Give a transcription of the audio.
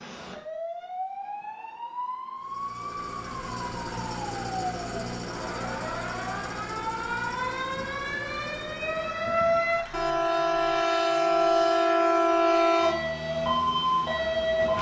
(no speech)